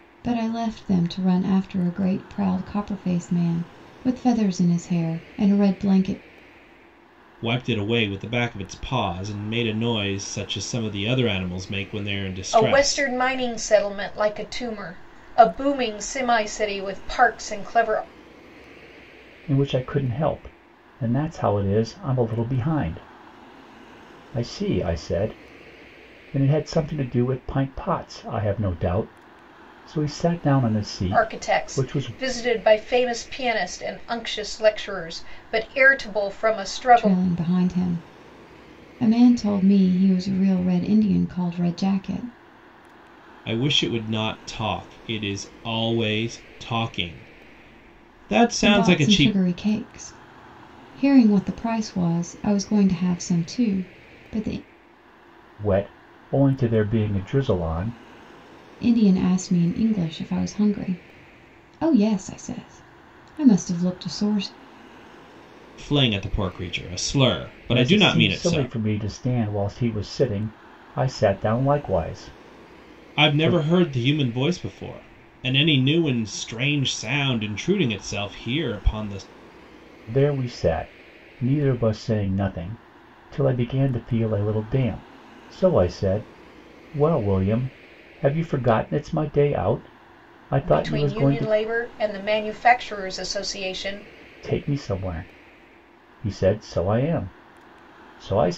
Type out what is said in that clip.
But I left them to run after a great proud copper-faced man, with feathers in his hair, and a red blanket, wiped it away with the back of its paws, and made a noise such as some of the other animals make when they are in distress. A western mining settlement like a tumor. A booming semi-city with parks and clever... In which I couldn't help. And that's how it is I'm a little behind. I see, I said. And it had something to do with pint pots, I have no doubt. So he sat down on his seat. Architects, which was visited by famous pianists and unctuous lecturers, but irritable from a struggle. Trailing behind him. A man told me he was a real Red Indian called Red Jacket. I wish it would not talk. It is always talking. That sounds like a cheap... sugary cakes. Hearing what the price was, I was going to have some too, but the... Wet, owing to there being a drizzle on. Indian asked me in English if I was hungry. Oh yes, I says. I must have looked a sore... Fling at the poor creature, a slur, but I do not mean it so. It seemed silly for me to stand whilst he was sitting. I sat down likewise. I've never heard the human voice before, and any new and strange sound intruding itself here upon the... There we sat, neither of us saying nothing, till I began to feel a little damp. So I said, "Well, William, have you forgotten it's my day out? I thought you was going to... Between Union Labor and the Manufacturers Association... Take me somewhere." He said, "So I am." So I